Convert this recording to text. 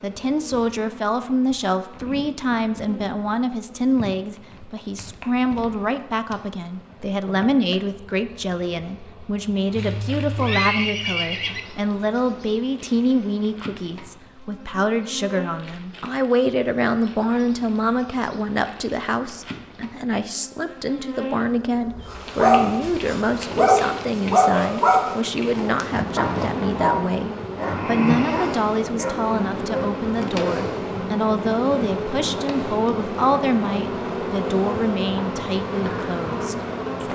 The tin soldier fell from the shelf 3 times and bent one of his tin legs, but he scrambled right back up again. They had lemonade with grape jelly in it, which made it a beautiful lavender color, and little baby teeny weeny cookies with powdered sugar on them. I waited around the barn until Mama Cat went up to the house, and then I slipped into the barn again, for I knew there must be something inside, or she would not have jumped at me that way. But none of the dollies was tall enough to open the door, and although they pushed and pulled with all their might, the door remained tightly closed.